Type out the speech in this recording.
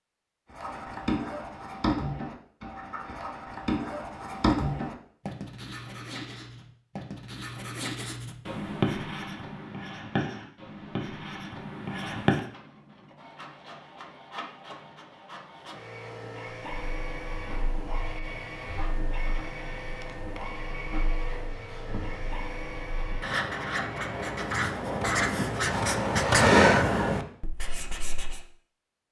(no speech)